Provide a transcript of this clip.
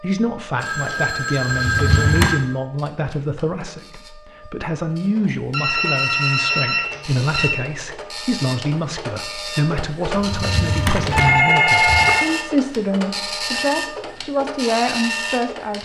He's not fat like that of the Alimentive or medium long like that of the Thoracic, but has unusual muscularity and strength. In the latter case, he's largely muscular, no matter what other types may be present in his makeup. He insisted on it. The dress she was to wear on his first outing